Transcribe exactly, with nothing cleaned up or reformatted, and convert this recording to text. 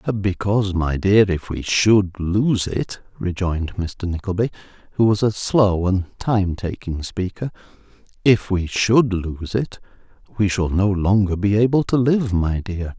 "Because, my dear, if we should lose it," rejoined Mister Nickleby, who was a slow and time-taking speaker, "if we should lose it, we shall no longer be able to live, my dear.